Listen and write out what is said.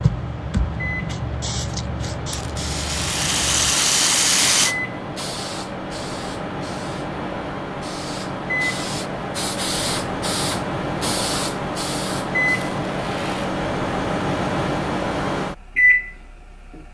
(no speech)